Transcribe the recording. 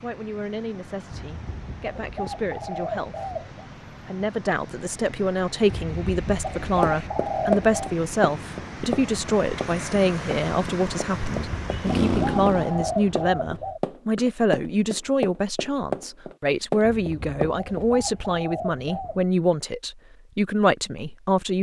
Right when you are in any necessity, get back your spirits and your health. And never doubt that the step you are now taking will be the best for Clara, and the best for yourself. But if you destroy it by staying here after what has happened, and keeping Clara in this new dilemma, my dear fellow, you destroy your best chance. Right, wherever you go, I can always supply you with money when you want it. You can write to me after you